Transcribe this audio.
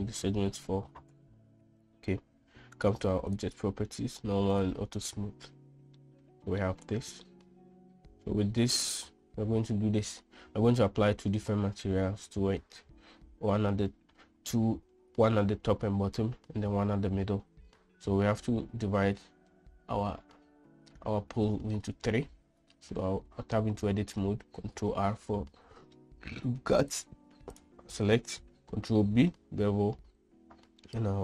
the segment 4. Okay, come to our object properties, normal and auto smooth. We have this. So with this, we're going to do this. We're going to apply 2 different materials to it. One at the top and bottom, and then one at the middle. So we have to divide our pool into 3. So I'll tab into edit mode, Control R for guts, select, Control B bevel, and I'll